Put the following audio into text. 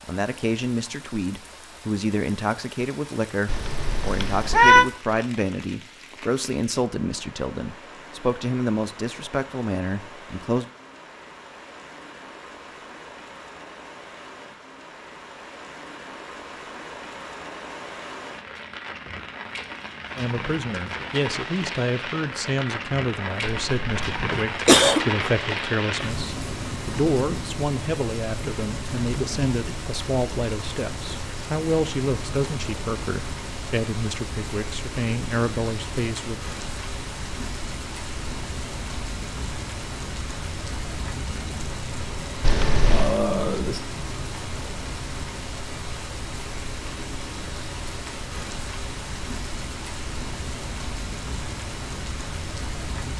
On that occasion, Mr. Tweed, who was either intoxicated with liquor or intoxicated with pride and vanity, grossly insulted Mr. Tilden, spoke to him in the most disrespectful manner, and closed I am a prisoner. Yes, at least I have heard Sam's account of the matter, said Mr. Pickwick, with affected carelessness. The door swung heavily after them, and they descended a small flight of steps. How well she looks, doesn't she, Parker? Added Mr. Pickwick, surveying Arabella's face with